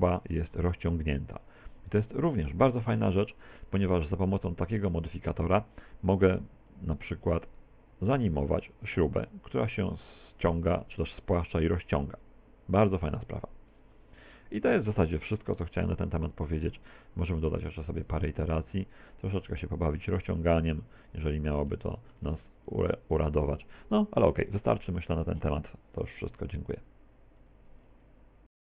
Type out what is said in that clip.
jest rozciągnięta. I to jest również bardzo fajna rzecz, ponieważ za pomocą takiego modyfikatora mogę na przykład zanimować śrubę, która się ściąga, czy też spłaszcza i rozciąga. Bardzo fajna sprawa. I to jest w zasadzie wszystko, co chciałem na ten temat powiedzieć. Możemy dodać jeszcze sobie parę iteracji, troszeczkę się pobawić rozciąganiem, jeżeli miałoby to nas uradować. No, ale okej, wystarczy, myślę, na ten temat. To już wszystko. Dziękuję.